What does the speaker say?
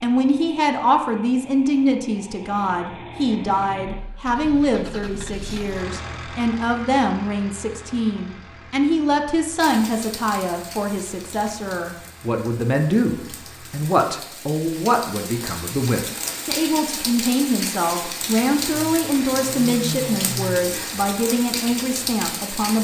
And when he had offered these indignities to God, he died, having lived 36 years, and of them reigned 16. And he left his son Hezekiah for his successor. What would the men do? And what would become of the women? Able to contain himself, Ram thoroughly endorsed the midshipman's words by giving an angry stamp upon the